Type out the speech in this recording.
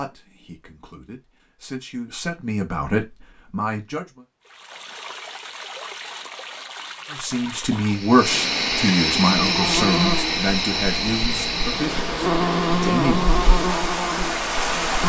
"But," he concluded, "since you set me about it, my judgment seems to me worse to use my uncle's servants than to have used the bishops. At any rate,